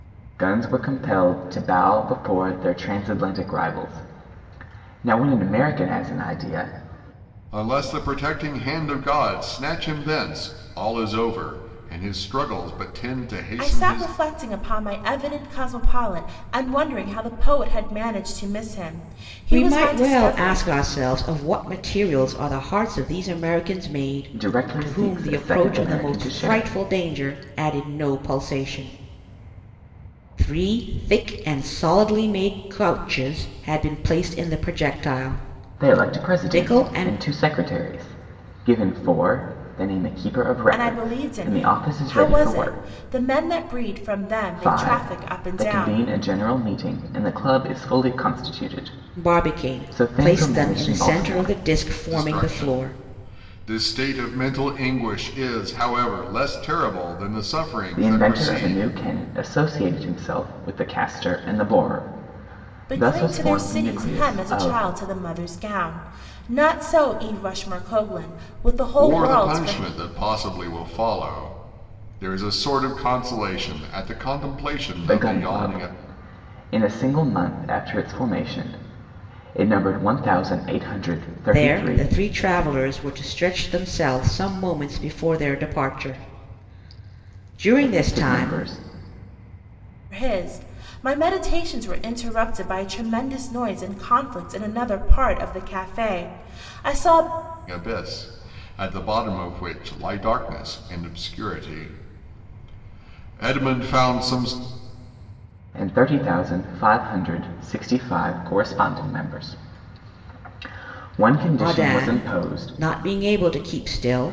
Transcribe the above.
Guns were compelled to bow before their transatlantic rivals. Now when an American has an idea, unless the protecting hand of God snatch him thence, all is over, and his struggles but tend to hasten I sat reflecting upon my evident cosmopolitan and wondering how the poet had managed to miss him. We might well ask ourselves of what materials are the hearts of these Americans made, to whom the approach of the most frightful danger added no pulsation. 3 thick and solidly made couches had been placed in the projectile. They elect a president and 2 secretaries. Give him 4, they name a keeper of records, and I believed in the office is ready for work. The men that breed from them make traffic up and down. They convene a general meeting, and the club is fully constituted. Barbicane placed them in the center of the disc forming the floor. This state of mental anguish is, however, less terrible than the sufferings the inventor of the new cannon associated himself with the caster and the borer. But cling to their city's hem as a child to the mother's gown. Not so Eve Rushmore Coghlan, with the whole world. Or the punishment that possibly will follow. There is a sort of consolation at the contemplation of the yawning. In a single month after its formation, it numbered 1,833. There, the 3 travelers were to stretch themselves some moments before their departure. During this time, my meditations were interrupted by a tremendous noise and conflict in another part of the cafe. I saw an abyss, at the bottom of which lie darkness and obscurity. Edmund found some and 30,565 corresponding members. One condition was imposed. Not being able to keep still,